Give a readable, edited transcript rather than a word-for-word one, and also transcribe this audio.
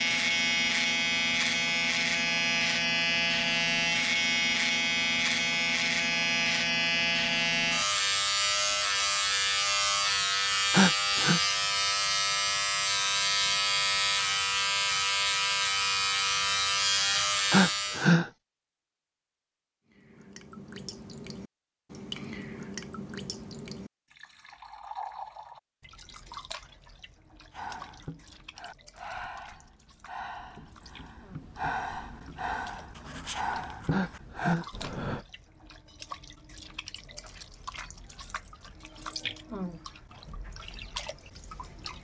(no speech)